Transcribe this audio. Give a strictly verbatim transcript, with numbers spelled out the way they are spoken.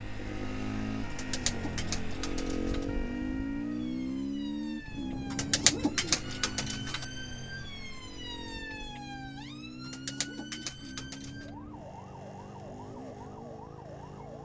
(no speech)